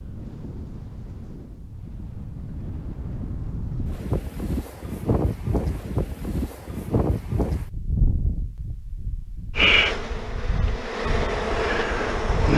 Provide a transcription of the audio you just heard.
(no speech)